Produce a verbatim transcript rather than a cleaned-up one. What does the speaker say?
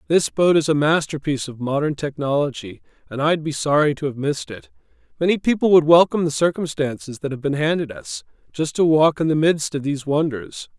This boat is a masterpiece of modern technology, and I'd be sorry to have missed it. Many people would welcome the circumstances that have been handed us, just to walk in the midst of these wonders.